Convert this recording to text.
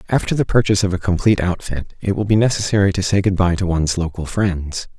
After the purchase of a complete outfit, it will be necessary to say goodbye to one's local friends.